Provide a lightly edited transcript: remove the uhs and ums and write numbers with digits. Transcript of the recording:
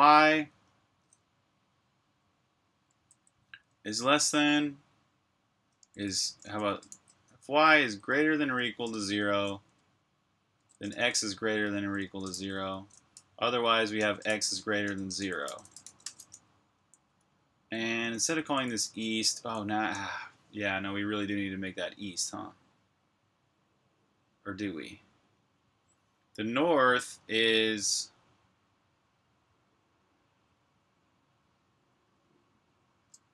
y is less than, how about if y is greater than or equal to 0, then x is greater than or equal to 0. Otherwise, we have x is greater than 0. And instead of calling this east, oh, yeah, no, we really do need to make that east, huh? Or do we? The north is